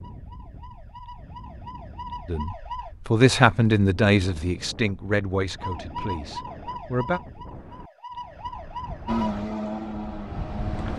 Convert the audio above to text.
For this happened in the days of the extinct red waistcoated police. We're about